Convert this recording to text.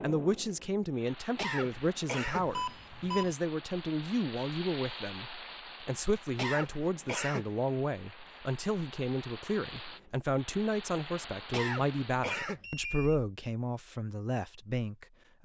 And the witches came to me and tempted me with riches and power, even as they were tempting you while you were with them." And swiftly he ran towards the sound a long way, until he came into a clearing, and found 2 knights on horseback doing mighty battle. A large pirogue came off from the left bank